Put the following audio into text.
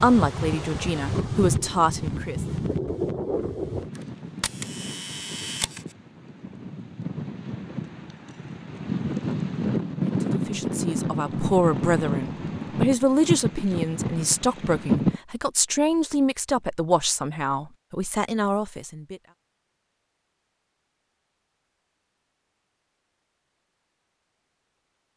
unlike Lady Georgina, who was tart and crisp. The deficiencies of our poorer brethren, but his religious opinions and his stockbroking had got strangely mixed up at the wash somehow. But we sat in our office and bit